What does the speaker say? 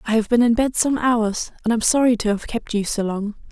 I have been in bed some hours, and I'm sorry to have kept you so long.